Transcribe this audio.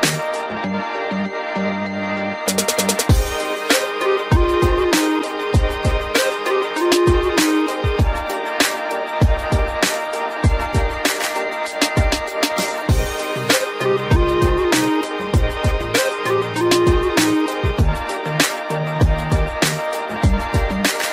(no speech)